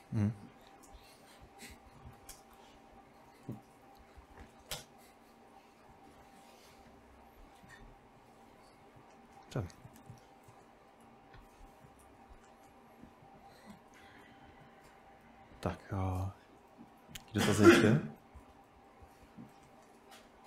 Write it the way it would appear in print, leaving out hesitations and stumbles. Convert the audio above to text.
Mhm. Dann. Tak, jde to ještě?